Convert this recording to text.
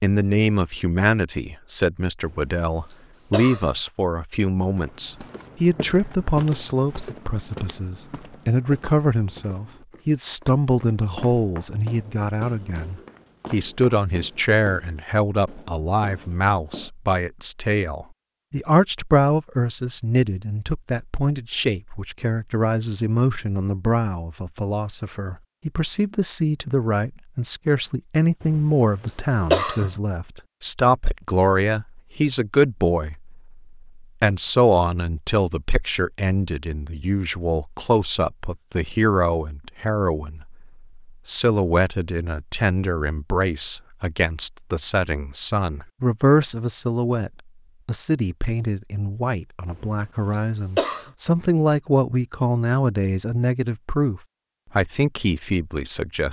"In the name of humanity," said Mr. Waddell, "leave us for a few moments." He had tripped upon the slopes of precipices, and had recovered himself. He had stumbled into holes, and he had got out again. He stood on his chair and held up a live mouse by its tail. The arched brow of Ursus knitted and took that pointed shape which characterizes emotion on the brow of a philosopher. He perceived the sea to the right, and scarcely anything more of the town to his left. "Stop it, Gloria. He's a good boy." And so on until the picture ended in the usual close-up of the hero and heroine, silhouetted in a tender embrace against the setting sun. Reverse of a silhouette, a city painted in white on a black horizon, something like what we call nowadays a negative proof. "I think," he feebly suggested,